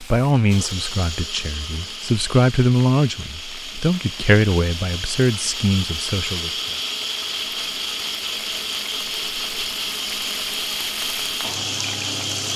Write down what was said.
By all means, subscribe to charity. Subscribe to them largely. Don't get carried away by absurd schemes of social reform.